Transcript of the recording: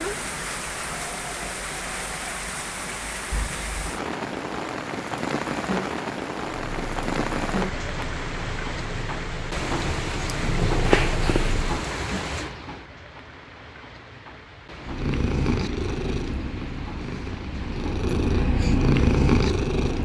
(no speech)